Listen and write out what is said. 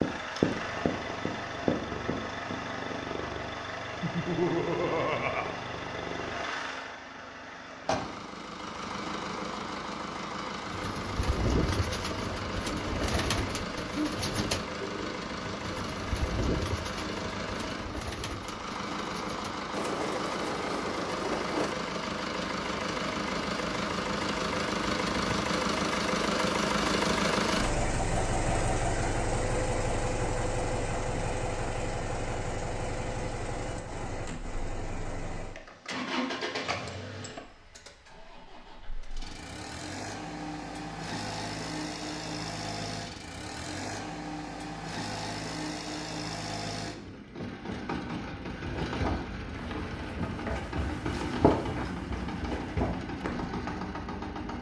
(no speech)